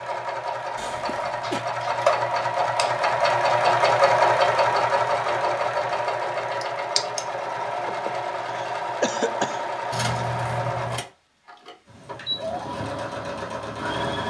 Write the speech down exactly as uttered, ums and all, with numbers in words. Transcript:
(no speech)